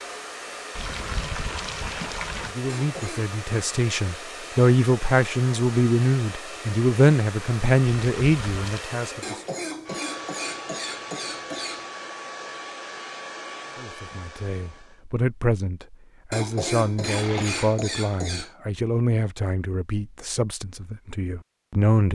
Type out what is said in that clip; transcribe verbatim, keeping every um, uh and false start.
You will meet with their detestation. Your evil passions will be renewed, and you will then have a companion to aid you in the task of destruction. Of my tale, but at present, as the sun's already far declined, I shall only have time to repeat the substance of it to you. Known to